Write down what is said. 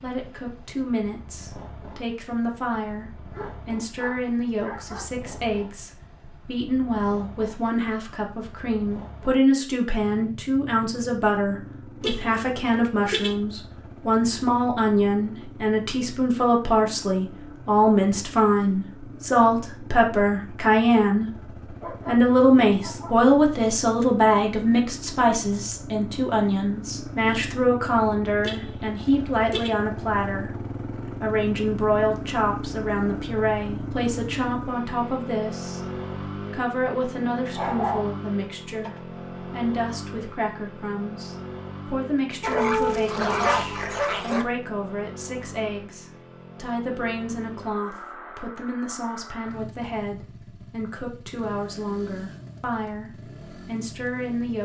Let it cook 2 minutes. Take from the fire and stir in the yolks of 6 eggs, beaten well with 1/2 cup of cream. Put in a stew pan 2 ounces of butter with 1/2 can of mushrooms, 1 small onion, and a teaspoonful of parsley, all minced fine. Salt, pepper, cayenne, and a little mace. Boil with this a little bag of mixed spices and 2 onions. Mash through a colander and heat lightly on a platter, arranging broiled chops around the puree. Place a chop on top of this, cover it with another spoonful of the mixture, and dust with cracker crumbs. Pour the mixture into a baking dish and break over it 6 eggs. Tie the brains in a cloth, put them in the saucepan with the head, and cook 2 hours longer. Fire, and stir in the yolk